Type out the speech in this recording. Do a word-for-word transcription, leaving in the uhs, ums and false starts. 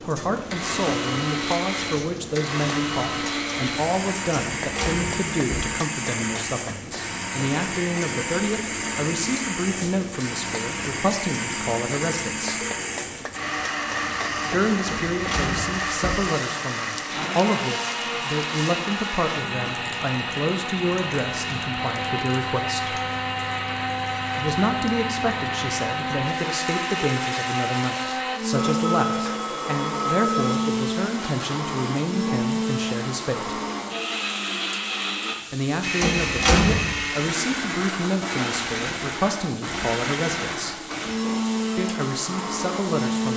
Her heart and soul were in the cause for which those men had fought, and all was done that Tim could do to comfort them in their sufferings. In the afternoon of the thirtieth, I received a brief note from the Spirit requesting me to call at her residence. During this period, I received several letters from her, all of which, though reluctant to part with them, I enclosed to your address in compliance with your request. It was not to be expected, she said, that he could escape the dangers of another night, such as the last, and therefore it was her intention to remain with him and share his fate. In the afternoon of the thirtieth, I received a brief note from the Spirit requesting me to call at her residence. I received several letters from